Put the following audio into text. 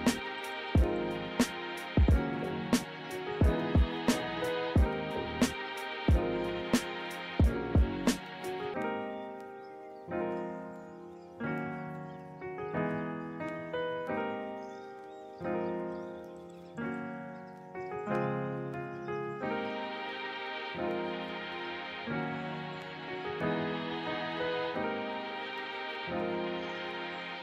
(no speech)